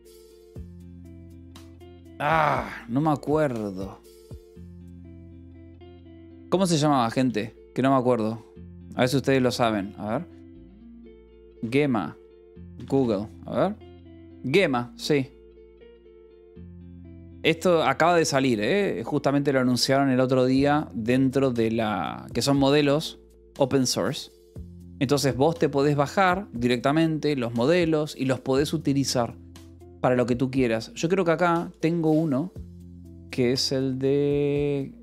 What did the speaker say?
No me acuerdo. ¿Cómo se llamaba, gente? Que no me acuerdo. A ver si ustedes lo saben. A ver. Gemma. Google. A ver. Gemma, sí. Esto acaba de salir, ¿eh? Justamente lo anunciaron el otro día dentro de la... que son modelos open source. Entonces vos te podés bajar directamente los modelos y los podés utilizar para lo que tú quieras. Yo creo que acá tengo uno que es el de...